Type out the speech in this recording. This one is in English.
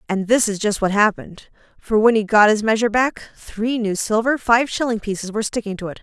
And this is just what happened. For when he got his measure back, 3 new silver 5 shilling pieces were sticking to it.